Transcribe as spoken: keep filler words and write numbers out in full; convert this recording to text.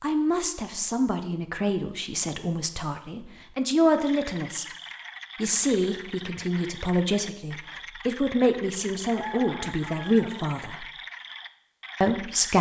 "I must have somebody in a cradle," she said almost tartly, "and you're the littlest. You see," he continued apologetically, "it would make me seem so old to be their real father."